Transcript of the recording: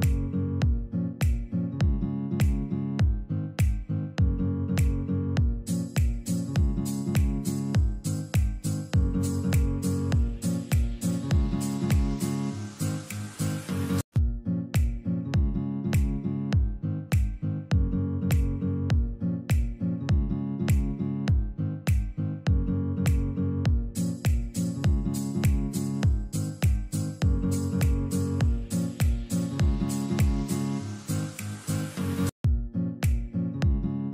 (no speech)